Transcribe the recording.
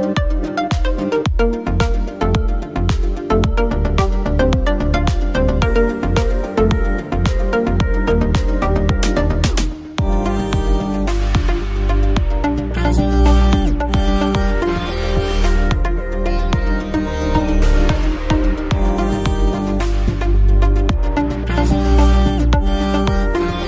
(no speech)